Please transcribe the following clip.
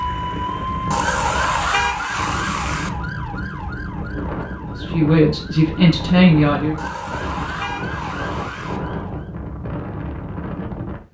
Last few words, as if entertaining the idea.